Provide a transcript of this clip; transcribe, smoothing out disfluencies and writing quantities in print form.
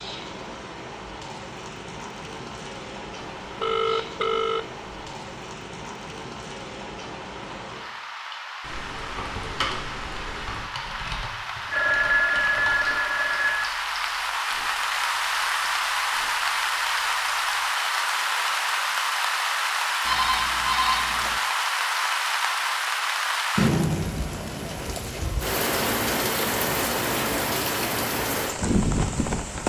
(no speech)